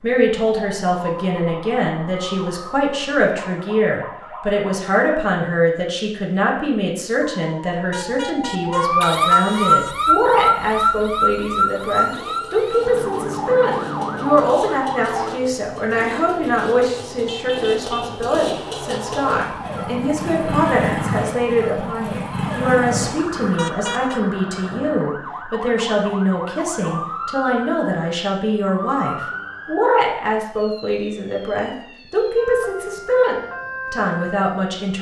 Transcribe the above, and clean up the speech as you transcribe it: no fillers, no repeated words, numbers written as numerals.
Mary told herself again and again that she was quite sure of Tregear, but it was hard upon her that she could not be made certain that her certainty was well-grounded. "What?" asked both ladies in a breath. "Don't give us in suspense. You are old enough now to do so, and I hope you not wish to shirk the responsibility, since God, in His good providence, has laid it upon you. You are as sweet to me as I can be to you, but there shall be no kissing till I know that I shall be your wife." "What?" asked both ladies in a breath. "Don't keep us in suspense." Without much interest